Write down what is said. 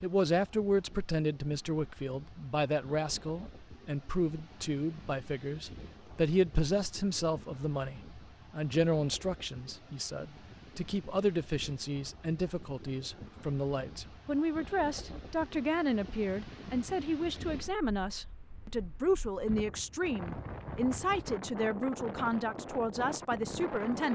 It was afterwards pretended to Mr. Wickfield, by that rascal, and proved too, by figures, that he had possessed himself of the money, on general instructions, he said, to keep other deficiencies and difficulties from the light. When we were dressed, Dr. Gannon appeared and said he wished to examine us. Brutal in the extreme, incited to their brutal conduct towards us by the superintendent.